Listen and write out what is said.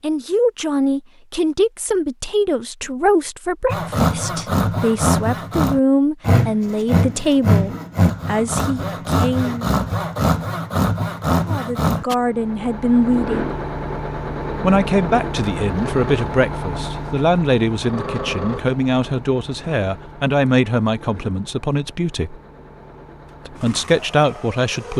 And you, Johnny, can dig some potatoes to roast for breakfast." They swept the room and laid the table. As he came, saw that the garden had been weeded. When I came back to the inn for a bit of breakfast, the landlady was in the kitchen combing out her daughter's hair, and I made her my compliments upon its beauty, and sketched out what I should put